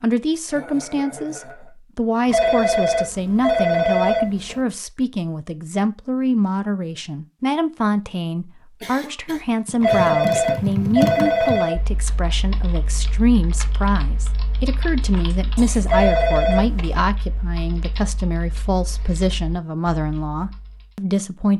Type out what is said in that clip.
Under these circumstances, the wise course was to say nothing until I could be sure of speaking with exemplary moderation. Madame Fontaine arched her handsome brows in a mutely polite expression of extreme surprise. It occurred to me that Mrs. Eyrecourt might be occupying the customary false position of a mother-in-law, disappointed